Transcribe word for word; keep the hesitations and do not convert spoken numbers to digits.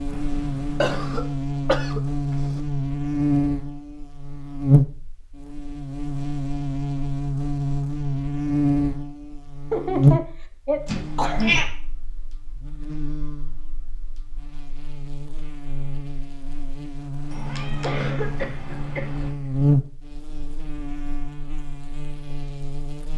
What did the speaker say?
(no speech)